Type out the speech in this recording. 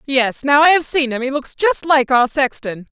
Yes, now I have seen him. He looks just like our sexton.